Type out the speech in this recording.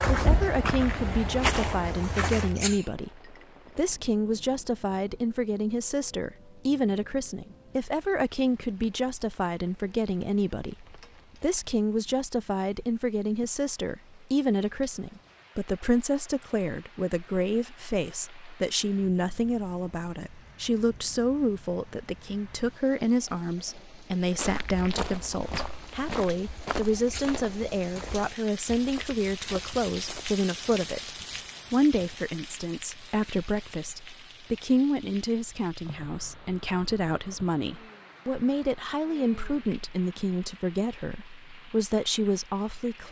If ever a king could be justified in forgetting anybody, this king was justified in forgetting his sister, even at a christening. If ever a king could be justified in forgetting anybody, this king was justified in forgetting his sister, even at a christening. But the princess declared with a grave face that she knew nothing at all about it. She looked so rueful that the king took her in his arms, and they sat down to consult. Happily, the resistance of the air brought her ascending career to a close within a foot of it. One day, for instance, after breakfast, the king went into his counting house and counted out his money. What made it highly imprudent in the king to forget her was that she was awfully clever.